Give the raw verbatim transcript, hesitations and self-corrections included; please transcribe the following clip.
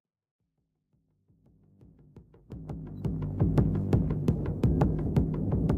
(no speech)